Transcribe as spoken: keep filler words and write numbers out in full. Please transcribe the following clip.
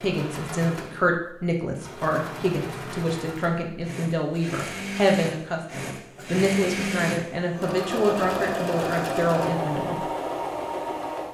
Higgins instead of Kurt Nicholas, or Higgins, to which the drunken infidel Weaver had been accustomed. But Nicholas was neither an habitual drunkard nor a feral infidel.